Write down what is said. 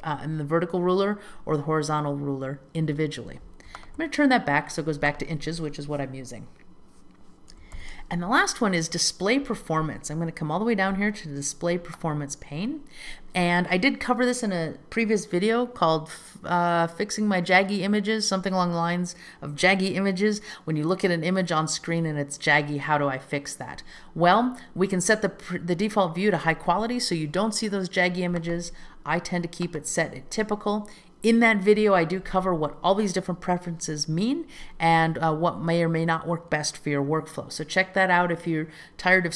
in the vertical ruler or the horizontal ruler individually. I'm going to turn that back so it goes back to inches, which is what I'm using. And the last one is display performance. I'm going to come all the way down here to the display performance pane. And I did cover this in a previous video called Fixing My Jaggy Images, something along the lines of jaggy images. When you look at an image on screen and it's jaggy, how do I fix that? Well, we can set the default view to high quality so you don't see those jaggy images. I tend to keep it set at typical. In that video, I do cover what all these different preferences mean and what may or may not work best for your workflow. So check that out if you're tired of